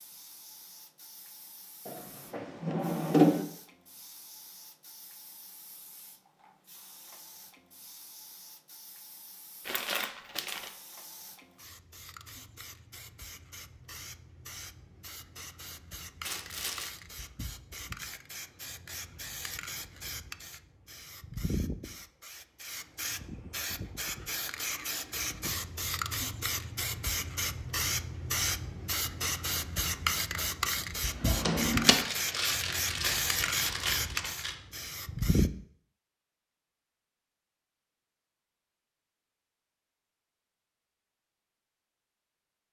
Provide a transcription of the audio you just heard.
(no speech)